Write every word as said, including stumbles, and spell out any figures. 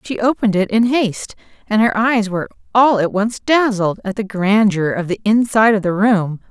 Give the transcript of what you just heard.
She opened it in haste, and her eyes were all at once dazzled at the grandeur of the inside of the room,